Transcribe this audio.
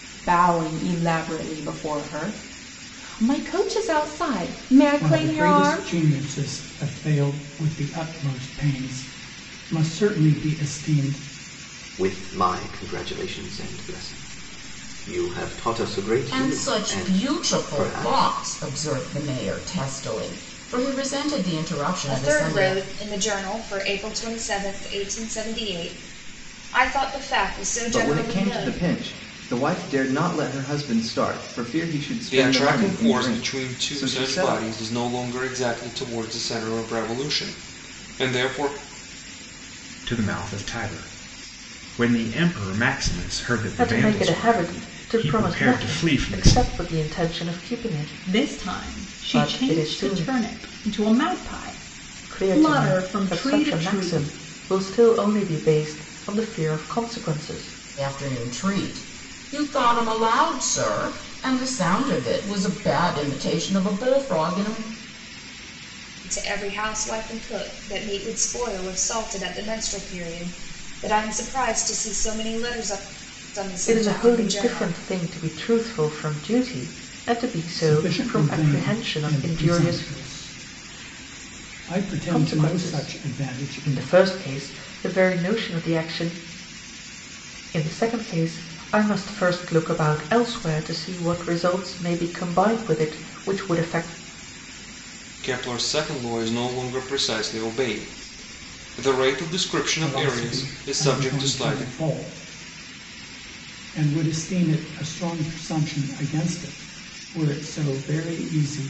bowing elaborately before her. My coach is outside. May I claim your arm? One of the greatest geniuses have failed with the utmost pains. Must certainly be esteemed. With my congratulations and blessing. You have taught us a great deal. And such beautiful thoughts, observed the mayor testily, for he resented the interruption of the Assembly. A third wrote in the journal for April 27th, 1878, I thought the fact was so generally known. But when it came to the pinch, the wife dared not let her husband start, for fear he should spend the money in drink. The attracting force between two such bodies is no longer exactly towards the center of revolution, and therefore to the mouth of Tiber. When the Emperor Maximus heard that the Vandals he prepared to flee from except with the intention of keeping it. This time, she changed the turnip into a magpie. Flutter from tree to tree. Will still only be based on the fear of consequences. Afternoon treat. You thought him aloud, sir, and the sound of it was a bad imitation of a bullfrog in a... To every housewife and cook that meat would spoil if salted at the menstrual period, that I am surprised to see so many letters up on the subject. It is a wholly different thing to be truthful from duty, and to be so from apprehension of injurious I pretend to no such advantage. In the first case, the very notion of the action. In the second case, I must first look about elsewhere to see what results may be combined with it which would affect. Kepler's second law is no longer precisely obeyed. The rate of description of areas is subject to sliding. And would esteem it a strong presumption against it, were it so very easy